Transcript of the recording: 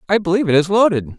I believe it is loaded.